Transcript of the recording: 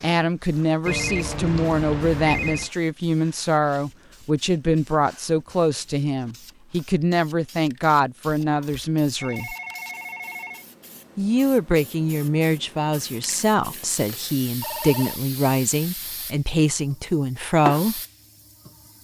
Adam could never cease to mourn over that mystery of human sorrow which had been brought so close to him. He could never thank God for another's misery. "You are breaking your marriage vows yourself," said he, indignantly rising and pacing to and fro.